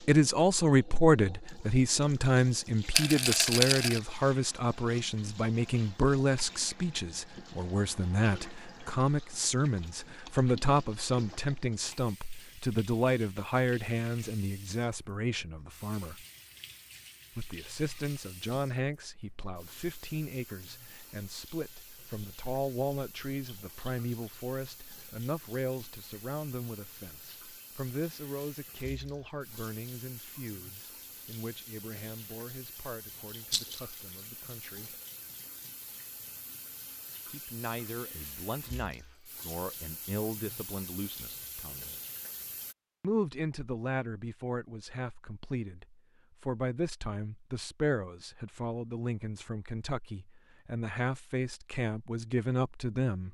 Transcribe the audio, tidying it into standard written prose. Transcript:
It is also reported that he sometimes impeded the celerity of harvest operations by making burlesque speeches, or worse than that, comic sermons, from the top of some tempting stump, to the delight of the hired hands and the exasperation of the farmer. With the assistance of John Hanks, he plowed 15 acres and split from the tall walnut trees of the primeval forest enough rails to surround them with a fence. From this arose occasional heart-burnings and feuds, in which Abraham bore his part according to the custom of the country. Keep neither a blunt knife nor an ill-disciplined looseness of tongue. Moved into the latter before it was half completed, for by this time the Sparrows had followed the Lincolns from Kentucky, and the half-faced camp was given up to them.